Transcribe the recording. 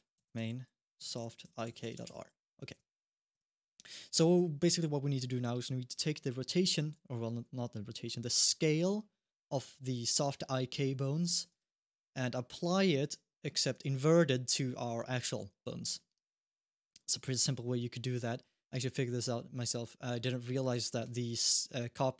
main soft.ik.r. Okay. So basically what we need to do now is we need to take the rotation, or well, not the rotation, the scale of the soft IK bones and apply it, except inverted, to our actual bones. It's a pretty simple way you could do that. I actually figured this out myself. I didn't realize that these